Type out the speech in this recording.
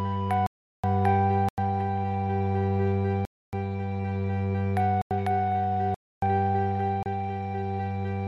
(no speech)